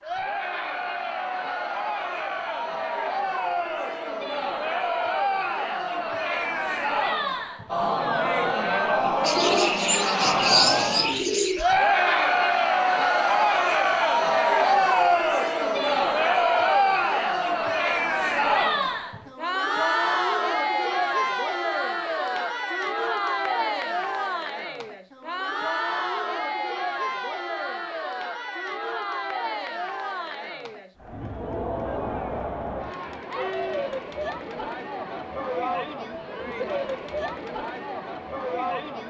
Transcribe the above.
(no speech)